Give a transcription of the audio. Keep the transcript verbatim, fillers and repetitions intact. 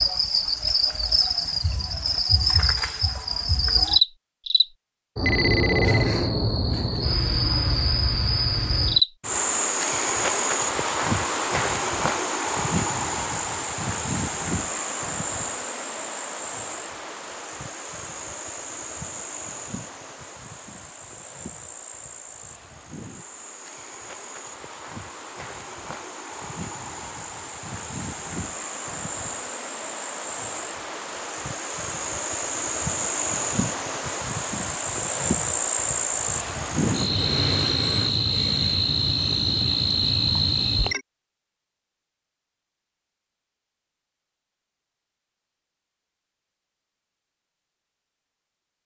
(no speech)